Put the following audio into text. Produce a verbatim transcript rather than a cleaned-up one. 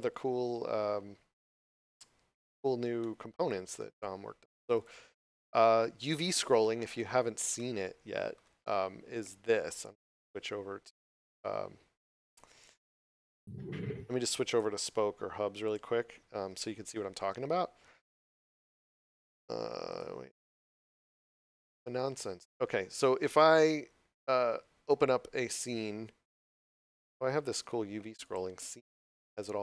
the cool, um, cool new components that John worked on. So uh, U V scrolling, if you haven't seen it yet, um, is this. I'm going to switch over to, um, let me just switch over to Spoke or Hubs really quick um, so you can see what I'm talking about. Uh, wait. Nonsense. Okay, so if I uh, open up a scene, oh, I have this cool U V scrolling scene. Has it all